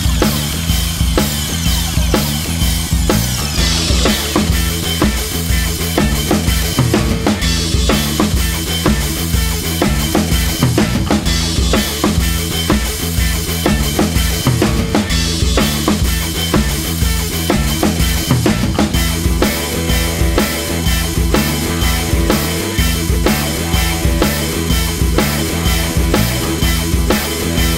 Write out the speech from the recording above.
(no speech)